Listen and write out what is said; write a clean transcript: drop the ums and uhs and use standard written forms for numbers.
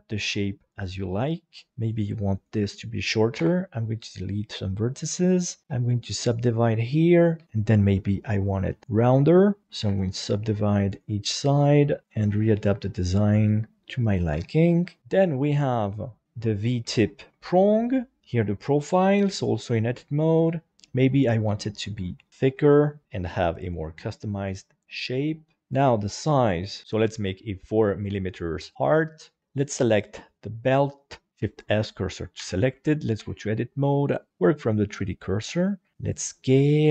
the shape as you like. Maybe you want this to be shorter. I'm going to delete some vertices. I'm going to subdivide here, and then maybe I want it rounder. So I'm going to subdivide each side and readapt the design to my liking. Then we have the V-tip prong. Here the profiles, also in edit mode. Maybe I want it to be thicker and have a more customized shape. Now the size, so let's make a 4mm heart. Let's select the belt, Shift S cursor selected. Let's go to edit mode, work from the 3D cursor. Let's scale.